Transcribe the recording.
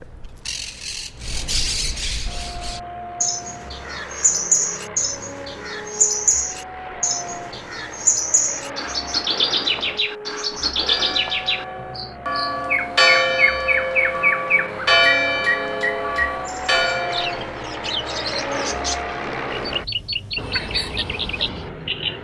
(no speech)